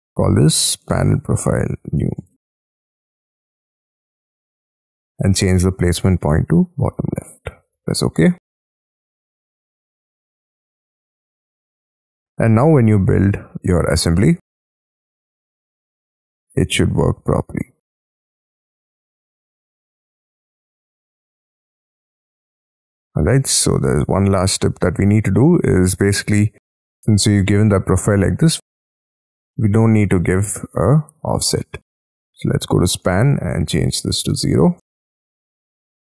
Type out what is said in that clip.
Call this panel profile new and change the placement point to bottom left. Press OK. And now when you build your assembly, it should work properly. Alright, so there's one last step that we need to do is basically, since we've given that profile like this, we don't need to give a offset. So let's go to span and change this to 0.